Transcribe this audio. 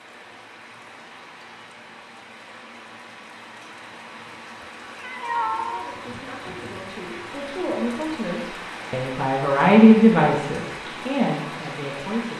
By a variety of devices and at the appointed